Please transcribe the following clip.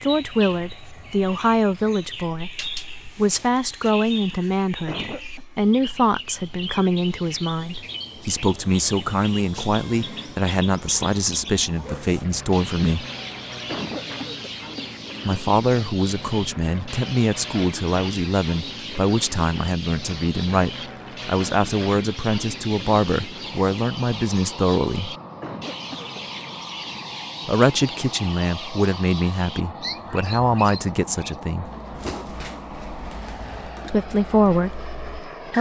George Willard, the Ohio village boy, was fast growing into manhood, and new thoughts had been coming into his mind. He spoke to me so kindly and quietly that I had not the slightest suspicion of the fate in store for me. My father, who was a coachman, kept me at school till I was 11, by which time I had learnt to read and write. I was afterwards apprenticed to a barber, where I learnt my business thoroughly. A wretched kitchen lamp would have made me happy, but how am I to get such a thing? Swiftly forward.